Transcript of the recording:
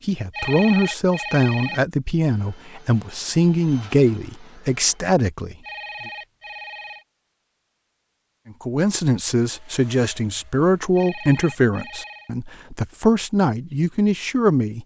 He had thrown herself down at the piano and was singing gaily, ecstatically. And coincidences suggesting spiritual interference. And the first night, you can assure me,